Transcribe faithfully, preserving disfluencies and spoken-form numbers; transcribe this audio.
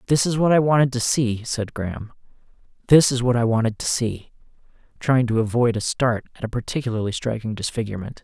"This is what I wanted to see," said Graham. "This is what I wanted to see," trying to avoid a start at a particularly striking disfigurement.